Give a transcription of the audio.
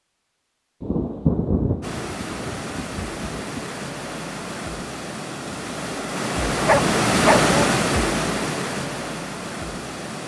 (no speech)